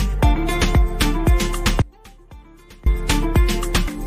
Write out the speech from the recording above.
(no speech)